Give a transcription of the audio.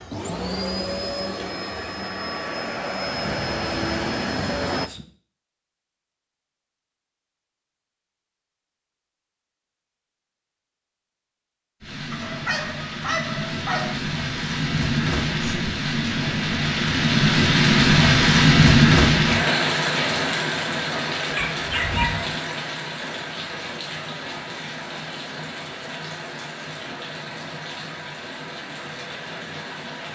(no speech)